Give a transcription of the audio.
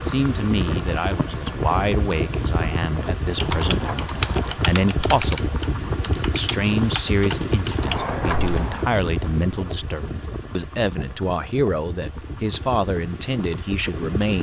seemed to me that I was as wide awake as I am at this present moment, and impossible that the strange series of incidents could be due entirely to mental disturbance. It was evident to our hero that his father intended he should remain